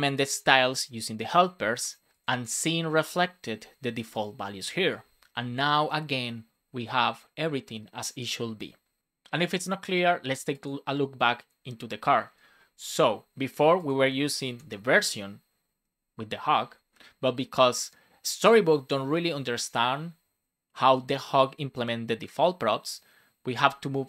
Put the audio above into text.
the styles using the helpers and seeing reflected the default values here. And now again, we have everything as it should be. And if it's not clear, let's take a look back into the card. So before we were using the version with the hug, but because Storybook don't really understand how the hug implement the default props, we have to move